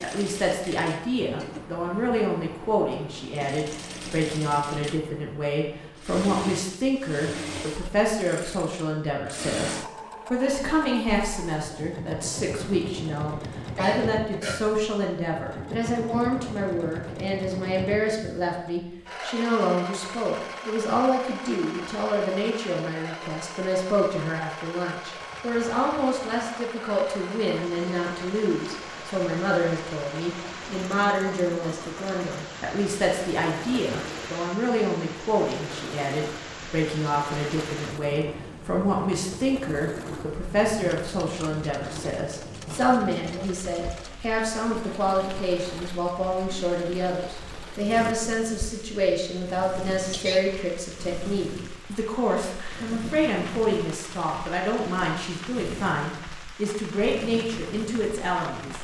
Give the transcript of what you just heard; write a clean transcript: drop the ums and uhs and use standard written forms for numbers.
At least that's the idea, though I'm really only quoting, she added, breaking off in a diffident way, from what Miss Thinker, the professor of social endeavor, says. For this coming half semester, that's 6 weeks, you know, I've elected social endeavor. But as I warmed to my work, and as my embarrassment left me, she no longer spoke. It was all I could do to tell her the nature of my request when I spoke to her after lunch. For it is almost less difficult to win than not to lose, so my mother has told me, in modern journalistic London. At least that's the idea, though I'm really only quoting, she added, breaking off in a diffident way, from what Miss Thinker, the professor of social endeavor, says. Some men, he said, have some of the qualifications while falling short of the others. They have a sense of situation without the necessary tricks of technique. The course, I'm afraid I'm quoting Miss Staub, but I don't mind, she's doing fine, is to break nature into its elements